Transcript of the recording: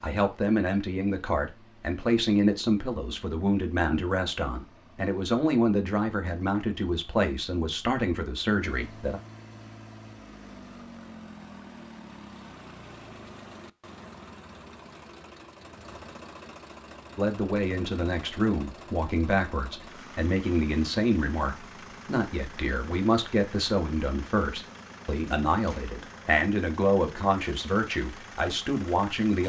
I helped them in emptying the cart and placing in it some pillows for the wounded man to rest on, and it was only when the driver had mounted to his place and was starting for the surgery that led the way into the next room, walking backwards and making the insane remark, "Not yet, dear, we must get the sewing done first." Annihilated, and in a glow of conscious virtue, I stood watching the